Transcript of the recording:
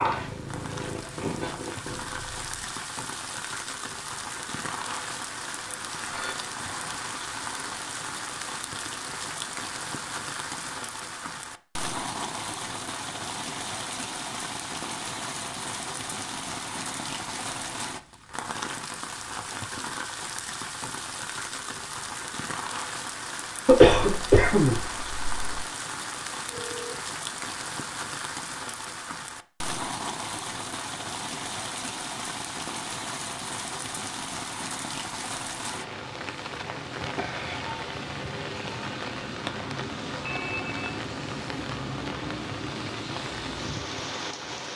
(no speech)